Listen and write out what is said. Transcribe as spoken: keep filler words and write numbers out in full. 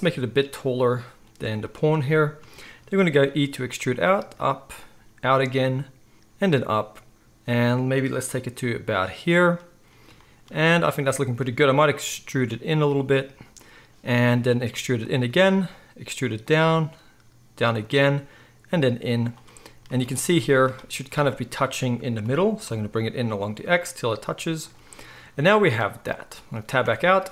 make it a bit taller than the pawn here. They're going to go E to extrude out, up, out again, and then up. And maybe let's take it to about here. And I think that's looking pretty good. I might extrude it in a little bit and then extrude it in again, extrude it down, down again, and then in. And you can see here, it should kind of be touching in the middle. So I'm going to bring it in along the X till it touches. And now we have that. I'm going to tab back out